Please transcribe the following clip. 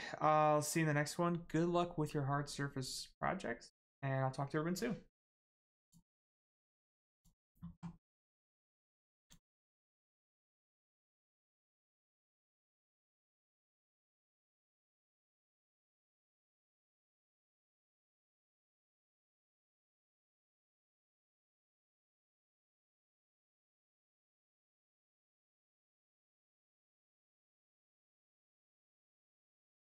I'll see you in the next one. Good luck with your hard surface projects, and I'll talk to everyone soon.